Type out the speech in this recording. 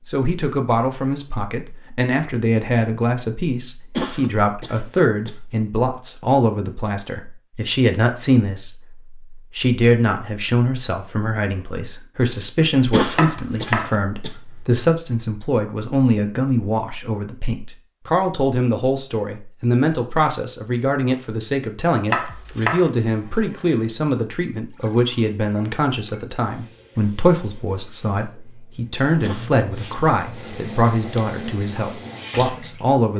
So he took a bottle from his pocket, and after they had had a glass apiece, he dropped a third in blots all over the plaster. If she had not seen this, she dared not have shown herself from her hiding place. Her suspicions were instantly confirmed. The substance employed was only a gummy wash over the paint. Carl told him the whole story, and the mental process of regarding it for the sake of telling it revealed to him pretty clearly some of the treatment of which he had been unconscious at the time. When Teufelsborst saw it, he turned and fled with a cry that brought his daughter to his help. Blots all over